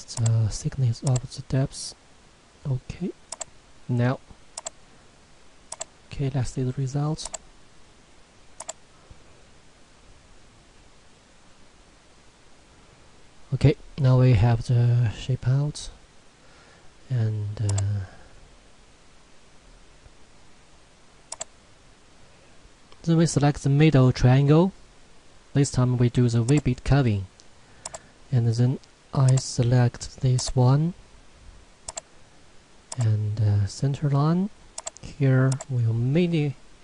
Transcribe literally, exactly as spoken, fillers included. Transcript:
the thickness of the depth. Okay, now okay, let's see the results. Okay, now we have the shape out, and uh, then we select the middle triangle. This time we do the V-bit curving, and then I select this one, and uh, center line. Here we'll mini